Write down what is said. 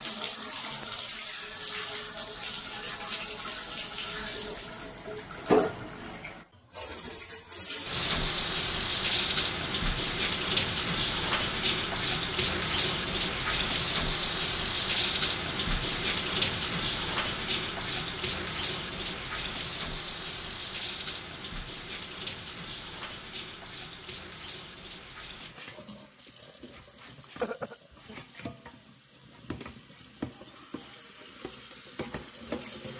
(no speech)